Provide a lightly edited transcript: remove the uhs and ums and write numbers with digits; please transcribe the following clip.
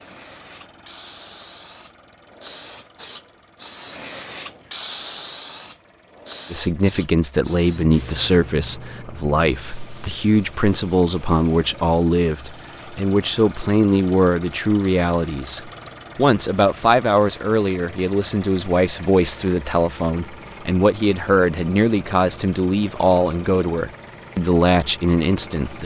The significance that lay beneath the surface of life, the huge principles upon which all lived, and which so plainly were the true realities. Once, about 5 hours earlier, he had listened to his wife's voice through the telephone, and what he had heard had nearly caused him to leave all and go to her. The latch in an instant,